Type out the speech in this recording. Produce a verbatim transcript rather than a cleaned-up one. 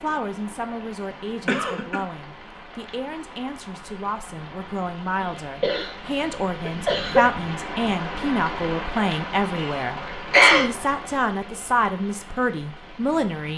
Flowers in summer resort agents were blowing. The errand's answers to Lawson were growing milder. Hand organs, fountains, and pinochle were playing everywhere. She sat down at the side of Miss Purdy, millinery,